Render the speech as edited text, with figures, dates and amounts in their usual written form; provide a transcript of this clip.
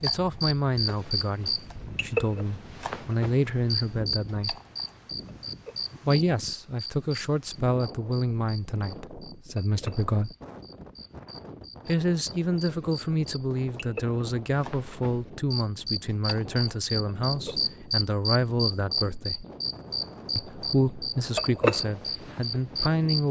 "It's off my mind now, Peggotty," she told me, when I laid her in her bed that night. "Why, yes, I've took a short spell at the Willing Mind to-night," said Mr. Piggott. "It is even difficult for me to believe that there was a gap of full 2 months between my return to Salem House and the arrival of that birthday," who, Mrs. Creakle said, had been pining